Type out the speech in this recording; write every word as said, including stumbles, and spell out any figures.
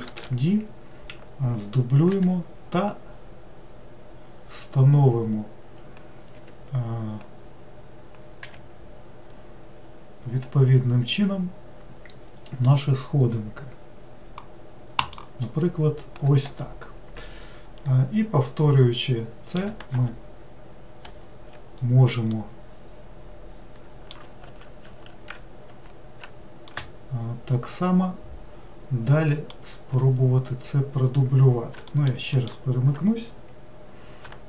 Shift-D, здублюємо та встановимо відповідним чином наші сходинки. Наприклад, ось так. І повторюючи це, ми можемо так само далі спробувати це продублювати. Ну, я ще раз перемикнусь.